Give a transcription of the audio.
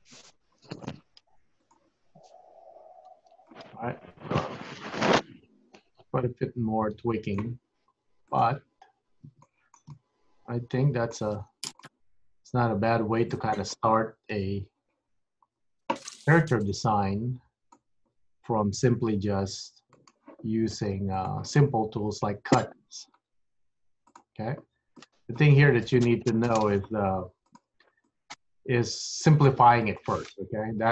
Right. Quite a bit more tweaking, but I think it's not a bad way to kind of start a character design from simply just using simple tools like cuts. Okay. The thing here that you need to know is simplifying it first. Okay.